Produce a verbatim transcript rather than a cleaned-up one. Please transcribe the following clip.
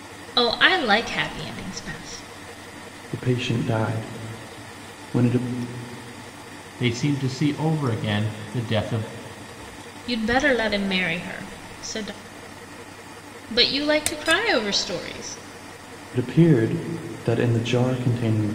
Oh, I like happy endings, Beth. The patient died. When it... They seemed to see over again the death of... You'd better let him marry her, said... But you like to cry over stories. It appeared that in the jar containing